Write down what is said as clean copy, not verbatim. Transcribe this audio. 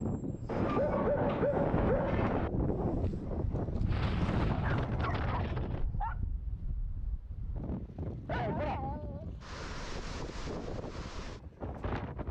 (no speech)